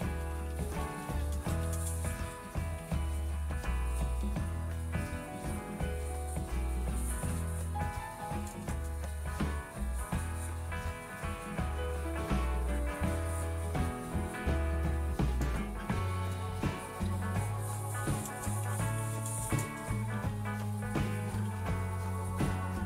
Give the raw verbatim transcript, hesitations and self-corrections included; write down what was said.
(no speech)